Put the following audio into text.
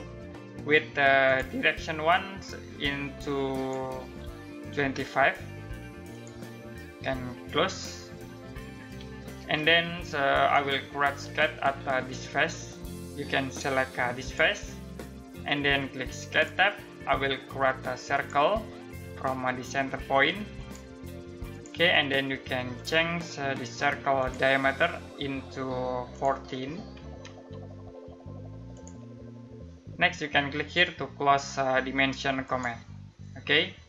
with direction 1 into 25 and close, and then I will create sketch at this face. You can select this face and then click sketch tab. I will create a circle from the center point. Okay, and then you can change the circle diameter into 14. Next, you can click here to close dimension command. Okay,